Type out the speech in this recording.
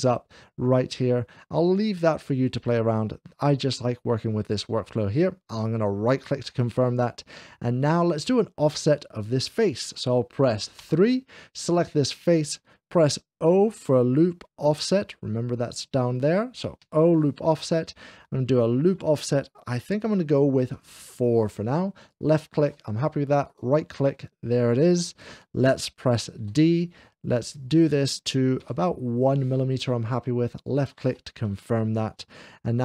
up right here. I'll leave that for you to play around. I just like working with this workflow here. I'm going to right click to confirm that. And now let's do an offset of this face. So I'll press 3, select this face, press O for a loop offset. Remember that's down there. So O loop offset. I'm going to do a loop offset. I think I'm going to go with 4 for now. Left click. I'm happy with that. Right click. There it is. Let's press D. Let's do this to about 1 millimeter. I'm happy with. Left click to confirm that. And now